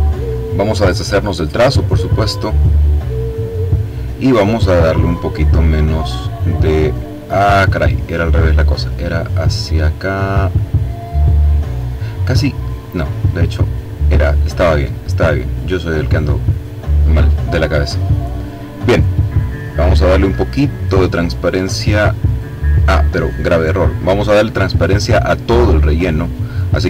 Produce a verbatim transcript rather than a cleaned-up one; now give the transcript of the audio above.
Vamos a deshacernos del trazo, por supuesto, y vamos a darle un poquito menos de... ah, caray, era al revés la cosa, era hacia acá, casi, no, de hecho, era, estaba bien, estaba bien, yo soy el que ando mal de la cabeza. Bien, vamos a darle un poquito de transparencia, ah, pero grave error, vamos a darle transparencia a todo el relleno, así